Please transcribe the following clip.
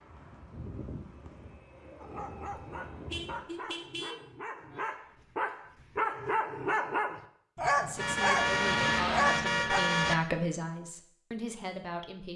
Back of his eyes, turned his head about impatiently.